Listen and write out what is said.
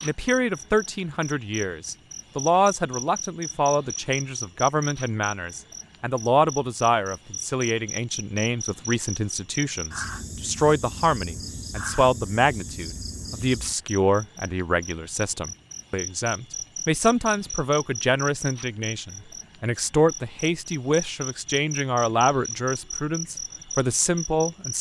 In a period of 1300 years, the laws had reluctantly followed the changes of government and manners, and the laudable desire of conciliating ancient names with recent institutions destroyed the harmony and swelled the magnitude of the obscure and irregular system. The exempt may sometimes provoke a generous indignation and extort the hasty wish of exchanging our elaborate jurisprudence for the simple and